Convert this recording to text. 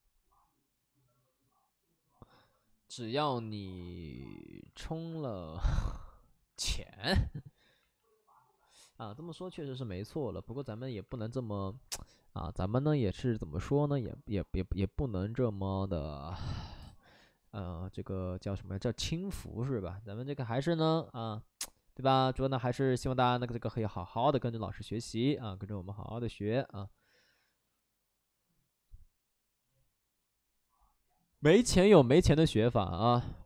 只要你充了钱啊，这么说确实是没错了。不过咱们也不能这么啊，咱们呢也是怎么说呢，也不能这么的这个叫什么叫轻浮是吧？咱们这个还是呢啊，对吧？主要呢还是希望大家那个这个可以好好的跟着老师学习啊，跟着我们好好的学啊。没钱有没钱的学法啊，